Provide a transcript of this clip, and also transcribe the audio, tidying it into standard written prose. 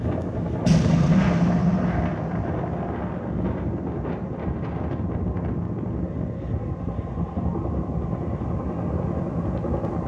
(no speech)